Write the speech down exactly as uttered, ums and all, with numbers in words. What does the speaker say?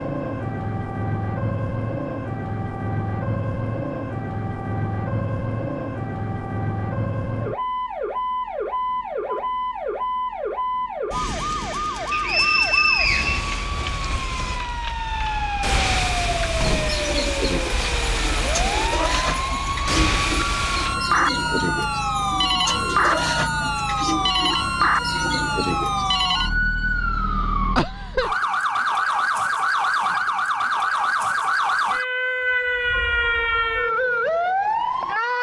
(no speech)